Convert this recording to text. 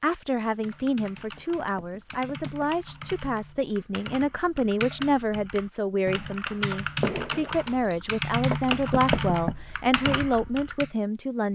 After having seen him for 2 hours, I was obliged to pass the evening in a company which never had been so wearisome to me. Secret marriage with Alexander Blackwell, and her elopement with him to London.